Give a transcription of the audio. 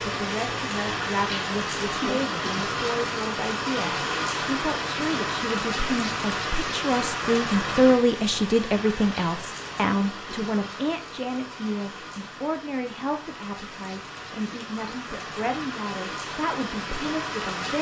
If the red cadet rather looks this way, looking at Floyd's old idea, he felt sure that she would do things as picturesquely and thoroughly as she did everything else. Down to one of Aunt Janet's meals, an ordinary healthy appetite, and eat nothing but bread and batter, that would be penance with a very